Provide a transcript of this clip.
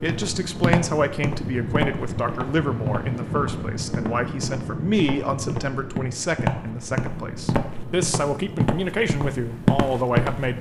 It just explains how I came to be acquainted with Dr. Livermore in the first place, and why he sent for me on September 22nd in the second place. This I will keep in communication with you, although I have made